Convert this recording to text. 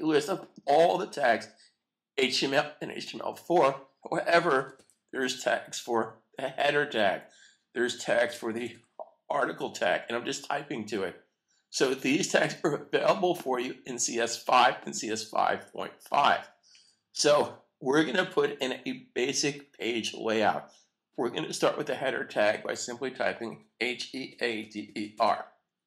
list of all the tags, HTML and HTML4. However, there's tags for the header tag. There's tags for the article tag, and I'm just typing to it. So these tags are available for you in CS5 and CS5.5. So we're going to put in a basic page layout. We're going to start with the header tag by simply typing HEADER.